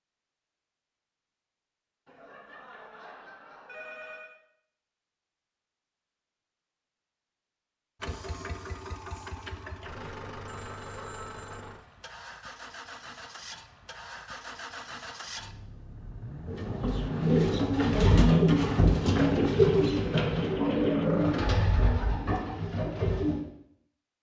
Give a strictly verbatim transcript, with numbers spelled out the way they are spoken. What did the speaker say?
(no speech)